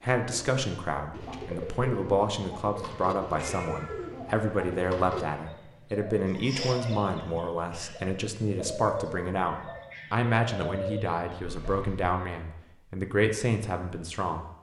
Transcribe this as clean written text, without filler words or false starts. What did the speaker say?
Had a discussion crowd, and the point of abolishing the clubs was brought up by someone. Everybody there leapt at it. It had been in each one's mind, more or less, and it just needed a spark to bring it out. I imagine that when he died, he was a broken down man, and the great saints haven't been strong.